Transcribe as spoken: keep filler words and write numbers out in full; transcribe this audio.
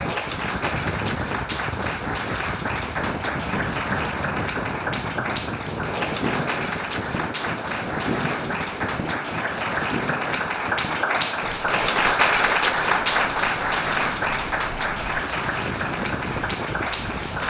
(no speech)